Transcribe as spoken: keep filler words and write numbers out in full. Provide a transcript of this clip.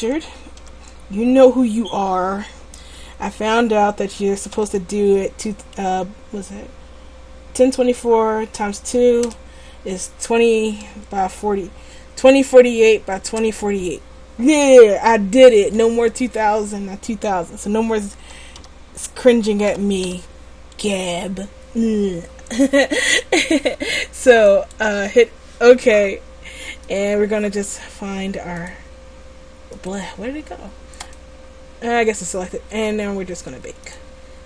You know who you are. I found out that you're supposed to do it to uh was it ten twenty-four times two is twenty by forty. twenty forty-eight by twenty forty-eight. Yeah, I did it. No more two thousand, not two thousand. So no more cringing at me, Gab. So uh hit okay, and we're gonna just find our blah. Where did it go? I guess it's selected, and now we're just gonna bake.